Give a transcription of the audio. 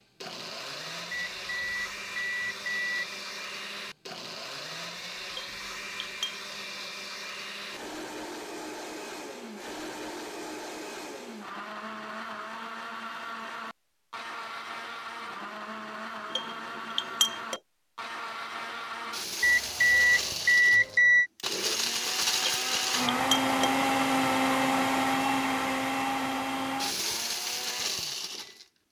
(no speech)